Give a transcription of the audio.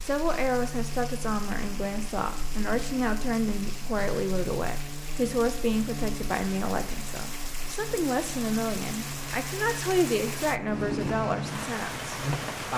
Several arrows had struck his armor, and glanced off. An urchin now turned and quietly rode away, his horse being protected by a male like himself. Something less than 1 million. I cannot tell you the exact numbers of dollars and cents.